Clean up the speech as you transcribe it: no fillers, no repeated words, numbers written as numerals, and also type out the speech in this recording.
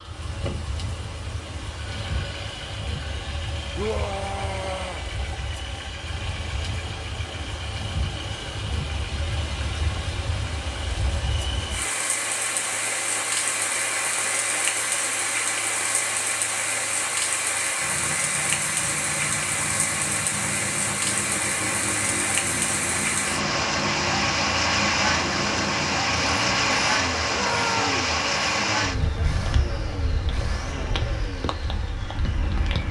(no speech)